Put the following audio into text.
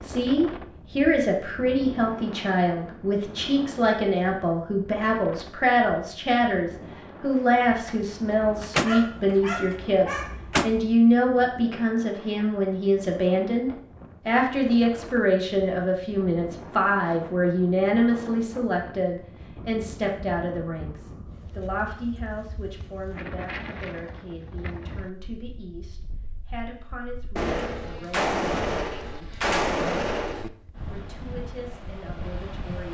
See, here is a pretty healthy child, with cheeks like an apple, who babbles, prattles, chatters, who laughs, who smells sweet beneath your kiss. And do you know what becomes of him when he is abandoned? After the expiration of a few minutes, 5 were unanimously selected and stepped out of the ranks. The lofty house which formed the back of the barricade, being turned to the east, had upon its roof a regular inscription, gratuitous and obligatory